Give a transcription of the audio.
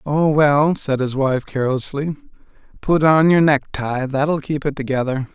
"Oh, well," said his wife carelessly, "put on your necktie. That'll keep it together."